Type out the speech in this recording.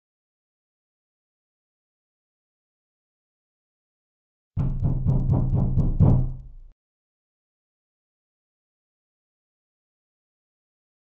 (no speech)